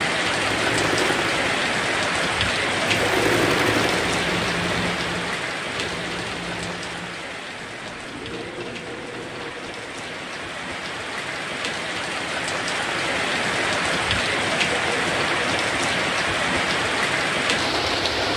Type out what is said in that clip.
(no speech)